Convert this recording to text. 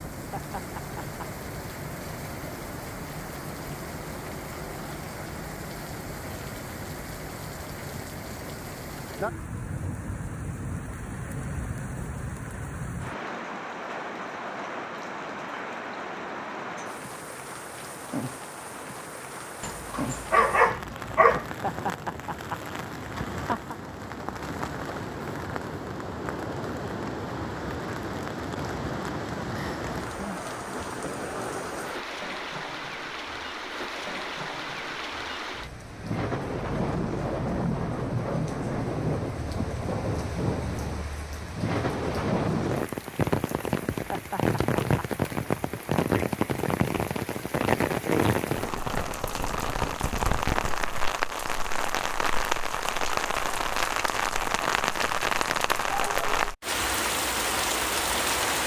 (no speech)